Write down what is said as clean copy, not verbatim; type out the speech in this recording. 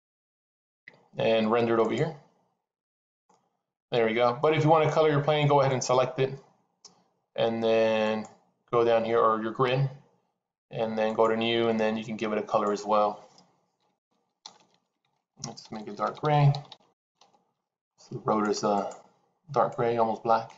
and render it over here. There we go. But if you want to color your plane, go ahead and select it, and then go down here, or your grid, and then go to new, and then you can give it a color as well. Let's make it dark gray. So the rotor's dark gray, almost black.